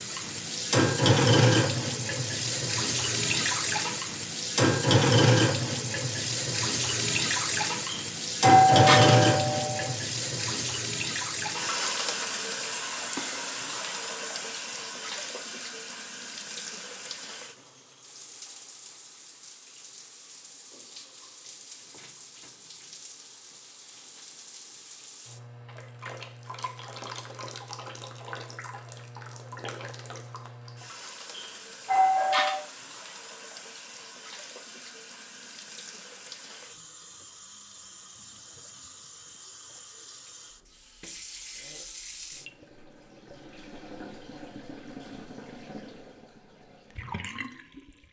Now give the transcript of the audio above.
(no speech)